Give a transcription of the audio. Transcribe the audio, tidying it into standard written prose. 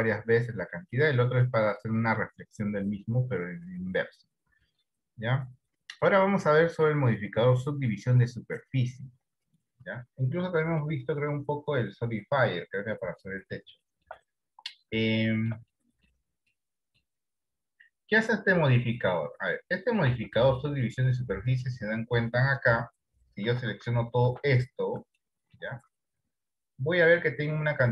varias veces la cantidad, el otro es para hacer una reflexión del mismo, pero en inverso. ¿Ya? Ahora vamos a ver sobre el modificador subdivisión de superficie. ¿Ya? Incluso también hemos visto, creo, un poco el solidifier, creo que para hacer el techo. ¿Qué hace este modificador? A ver, este modificador subdivisión de superficie, si se dan cuenta acá, si yo selecciono todo esto, ¿ya? Voy a ver que tengo una cantidad